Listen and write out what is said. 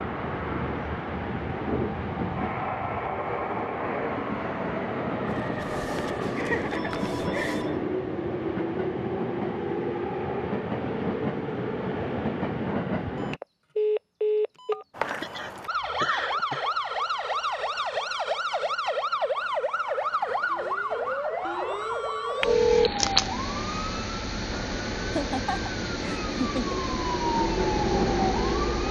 (no speech)